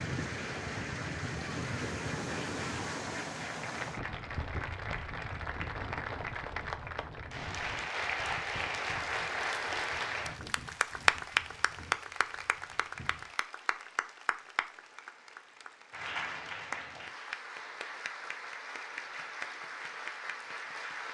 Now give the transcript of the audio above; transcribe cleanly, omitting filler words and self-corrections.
(no speech)